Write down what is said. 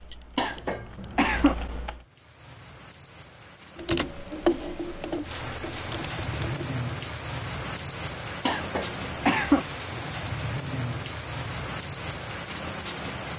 (no speech)